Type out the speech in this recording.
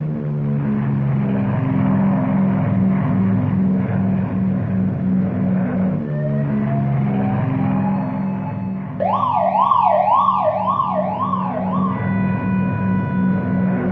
(no speech)